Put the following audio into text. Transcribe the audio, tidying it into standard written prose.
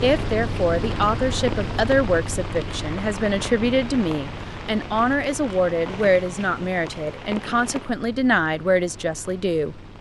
If, therefore, the authorship of other works of fiction has been attributed to me, and honor is awarded where it is not merited, and consequently denied where it is justly due,